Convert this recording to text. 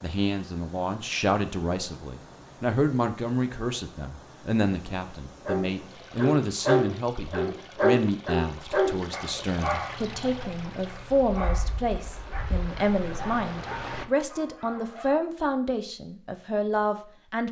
The hands in the launch shouted derisively, and I heard Montgomery curse at them, and then the captain, the mate, and one of the seamen helping him ran me aft towards the stern. The taking of foremost place in Emily's mind rested on the firm foundation of her love